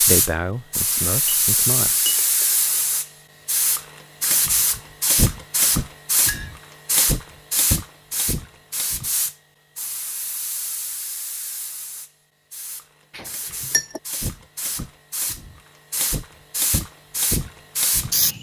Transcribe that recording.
They bow and smirch and smile.